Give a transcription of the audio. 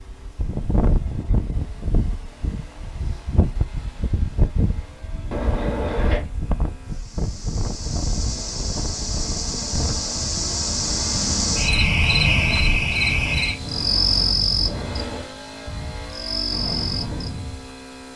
(no speech)